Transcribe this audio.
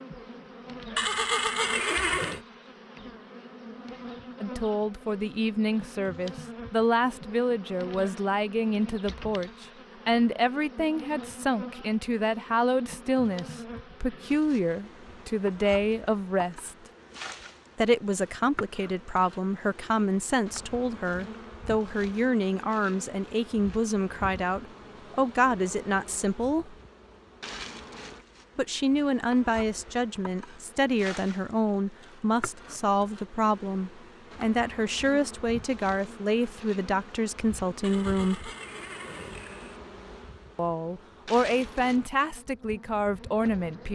Told for the evening service, the last villager was lagging into the porch, and everything had sunk into that hallowed stillness peculiar to the day of rest. That it was a complicated problem her common sense told her, though her yearning arms and aching bosom cried out, "Oh God, is it not simple?" But she knew an unbiased judgment, steadier than her own, must solve the problem, and that her surest way to Garth lay through the doctor's consulting room. Or a fantastically carved ornament